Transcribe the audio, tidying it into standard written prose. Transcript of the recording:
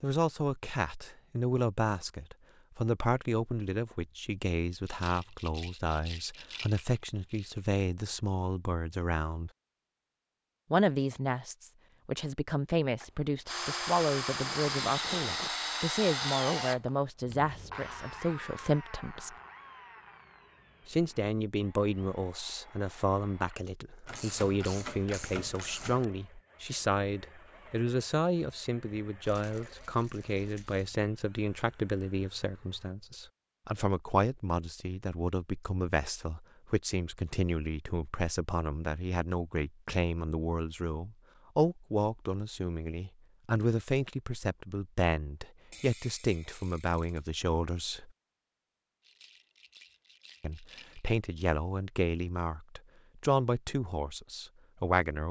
There was also a cat in a willow basket, from the partly opened lid of which she gazed with half closed eyes, and affectionately surveyed the small birds around. One of these nests, which has become famous, produced the swallows of the bridge of Arcola. This is, moreover, the most disastrous of social symptoms. Since then you've been biding with us, and have fallen back a little, and so you don't feel your place so strongly. She sighed. It was a sigh of sympathy with Giles, complicated by a sense of the intractability of circumstances. And from a quiet modesty that would have become a vestal, which seems continually to impress upon him that he had no great claim on the world's rule, Oak walked unassumingly, and with a faintly perceptible bend, yet distinct from a bowing of the shoulders, painted yellow and gaily marked, drawn by 2 horses, a waggoner